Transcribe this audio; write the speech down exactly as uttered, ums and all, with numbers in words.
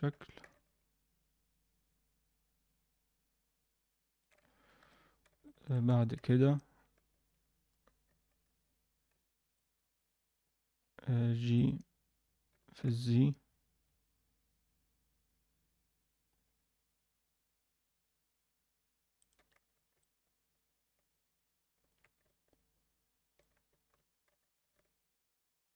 spectacle. بعد كده جي في الزي